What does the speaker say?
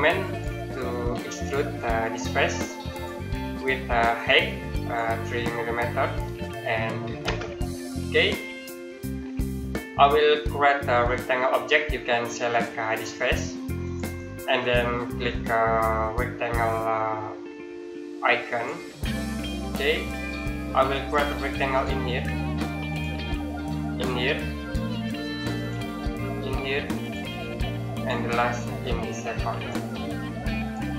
To extrude this face with a height 3 mm and okay, I will create a rectangle object. You can select this face and then click rectangle icon. Okay, I will create a rectangle in here, and the last in this corner.